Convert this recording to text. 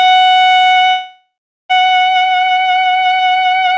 (no speech)